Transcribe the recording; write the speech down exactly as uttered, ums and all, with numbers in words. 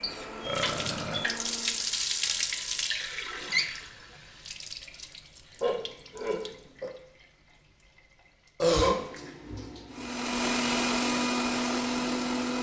Uh,